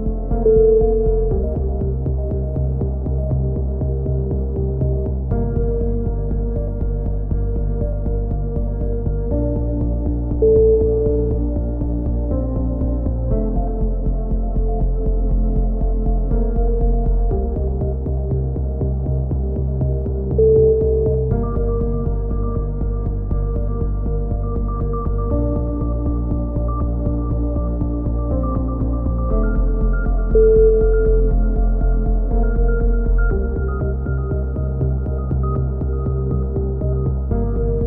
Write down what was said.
(no speech)